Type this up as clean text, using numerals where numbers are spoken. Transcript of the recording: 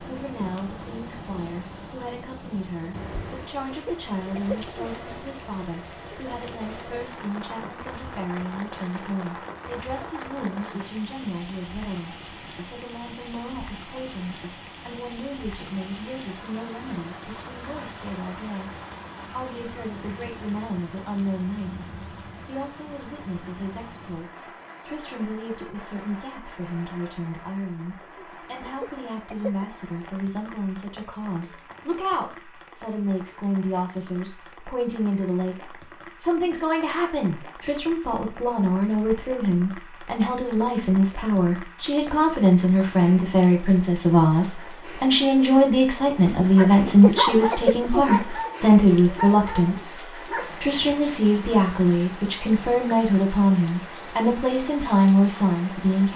Over now the queen's squire, who had accompanied her, took charge of the child and restored it to his father, who had at length burst the enchantments of the fairy and returned home. They dressed his wounds, which in general healed readily, for the Lamp-en-Morant was poisoned, and one wound which it made yielded to no remedies, but grew worse day by day. Augeas heard of the great renown of the unknown knight. He also was witness of his exploits. Tristram believed it was certain death for him to return to Ireland, and how could he act as ambassador for his uncle in such a cause? "Look out!" suddenly exclaimed the officers, pointing into the lake. "Something's going to happen!" Tristram fought with Blaanor and overthrew him, and held his life in his power. She had confidence in her friend, the fairy princess of Oz, and she enjoyed the excitement of the events in which she was taking part, dented with reluctance. Tristram received the accolade which conferred knighthood upon him, and the place and time were assigned for the encounter.